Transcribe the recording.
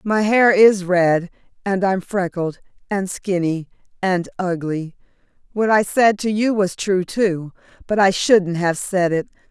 My hair is red, and I'm freckled, and skinny, and ugly. What I said to you was true, too, but I shouldn't have said it.